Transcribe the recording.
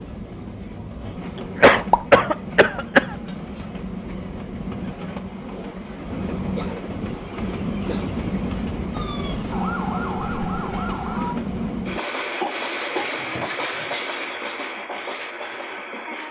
(no speech)